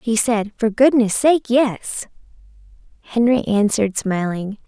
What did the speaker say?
He said, "For goodness sake, yes." Henry answered, smiling,